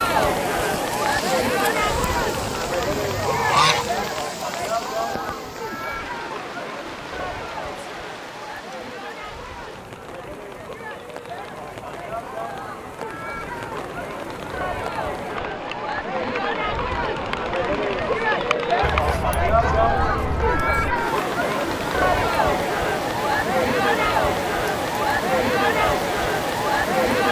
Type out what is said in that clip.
(no speech)